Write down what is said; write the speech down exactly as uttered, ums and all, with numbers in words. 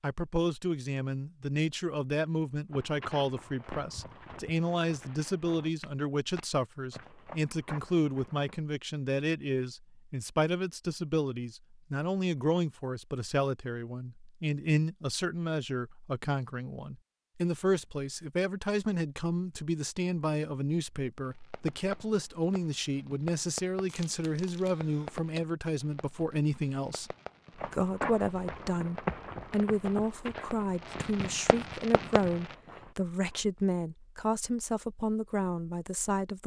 I propose to examine the nature of that movement which I call the free press, to analyze the disabilities under which it suffers, and to conclude with my conviction that it is, in spite of its disabilities, not only a growing force but a salutary one, and in a certain measure a conquering one. In the first place, if advertisement had come to be the standby of a newspaper, the capitalist owning the sheet would necessarily consider his revenue from advertisement before anything else. God, what have I done? And with an awful cry, between a shriek and a groan, the wretched man cast himself upon the ground by the side of the